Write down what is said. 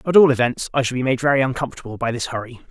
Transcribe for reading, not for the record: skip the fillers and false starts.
At all events, I shall be made very uncomfortable by this hurry.